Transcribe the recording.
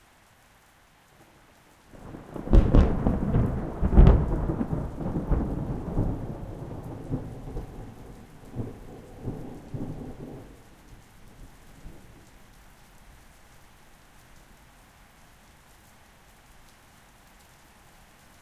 (no speech)